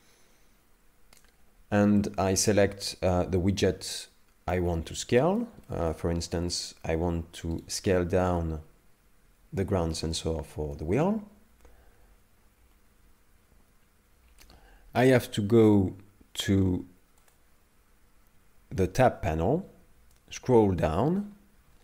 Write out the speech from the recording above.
And I select the widget I want to scale. For instance, I want to scale down the ground sensor for the wheel. I have to go to the tab panel, scroll down,